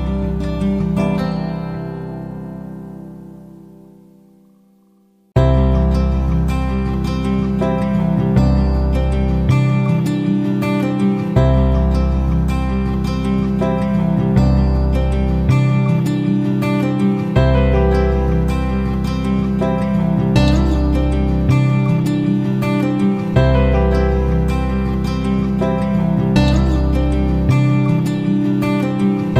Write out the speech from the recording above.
(no speech)